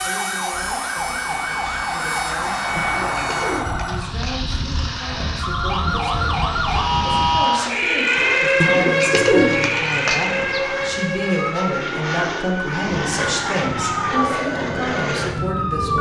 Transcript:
She being a woman and not comprehending such things, and few supported this